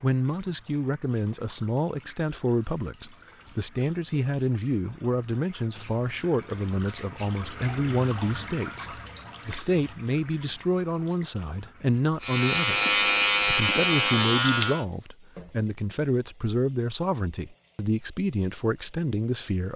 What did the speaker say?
When Montesquieu recommends a small extent for republics, the standards he had in view were of dimensions far short of the limits of almost every one of these states. The state may be destroyed on one side and not on the other. The confederacy may be dissolved, and the confederates preserve their sovereignty. The expedient for extending the sphere